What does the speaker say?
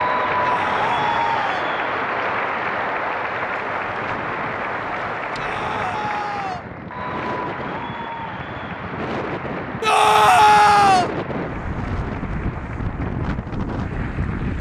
(no speech)